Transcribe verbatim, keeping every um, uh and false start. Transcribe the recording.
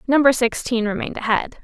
Number sixteen remained ahead.